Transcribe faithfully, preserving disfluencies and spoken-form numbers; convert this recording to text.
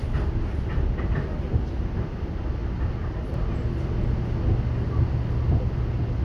(no speech)